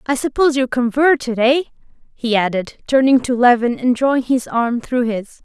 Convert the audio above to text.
I suppose you're converted, eh?" he added, turning to Levin and drawing his arm through his.